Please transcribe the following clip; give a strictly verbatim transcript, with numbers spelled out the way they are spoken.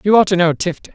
You ought to know Tifft.